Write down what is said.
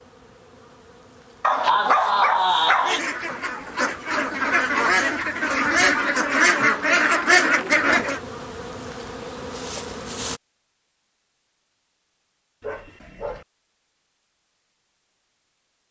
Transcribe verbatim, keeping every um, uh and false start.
(no speech)